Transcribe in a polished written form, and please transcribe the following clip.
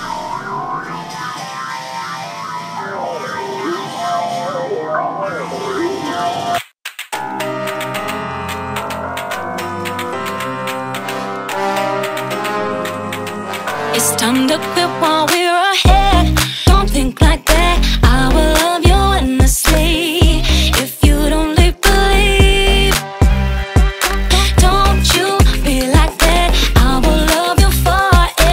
It's time to quit while we're ahead. Don't think like that. I will love you endlessly. If you don't leave, believe. Don't you be like that. I will love you forever.